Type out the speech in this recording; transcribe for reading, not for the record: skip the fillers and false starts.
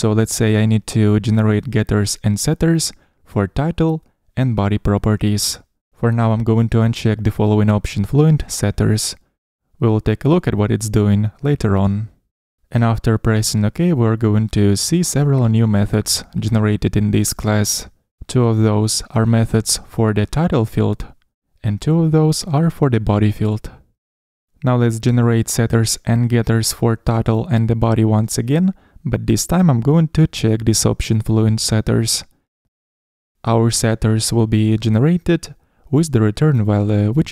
So let's say I need to generate getters and setters for title and body properties. For now, I'm going to uncheck the following option, Fluent Setters. We will take a look at what it's doing later on. And after pressing OK, we're going to see several new methods generated in this class. 2 of those are methods for the title field, and 2 of those are for the body field. Now let's generate setters and getters for title and the body once again, but this time I'm going to check this option, Fluent Setters. Our setters will be generated with the return value, which